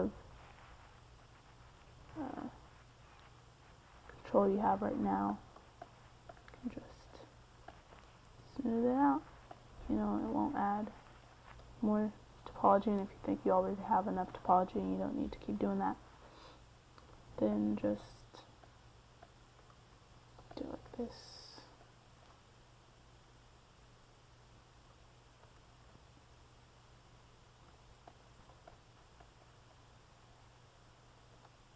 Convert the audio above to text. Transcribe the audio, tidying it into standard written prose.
control you have right now. You can just smooth it out. You know, it won't add more topology, and if you think you already have enough topology and you don't need to keep doing that, then just do it like this.